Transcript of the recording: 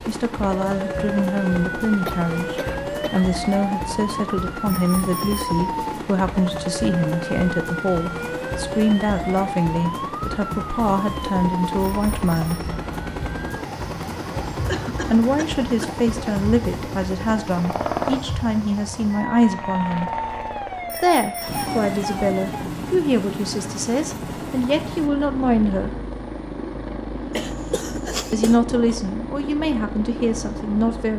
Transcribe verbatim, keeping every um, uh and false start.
Mister Carlyle had driven home in the pony carriage, and the snow had so settled upon him that Lucy, who happened to see him as he entered the hall, screamed out laughingly that her papa had turned into a white man. And why should his face turn livid, as it has done, each time he has seen my eyes upon him? There, cried Isabella, you hear what your sister says, and yet you will not mind her. Is he not to listen, or you may happen to hear something not very